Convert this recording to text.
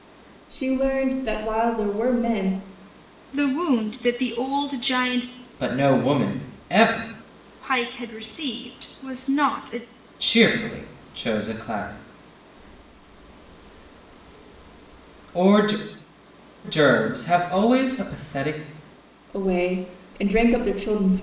She learned that while there were men, the wound that the old giant, but no woman, ever, Pike had received was not a... Cheerfully chose a clapper. Hors d'oeuvres have always a pathetic... away, and drank up their children's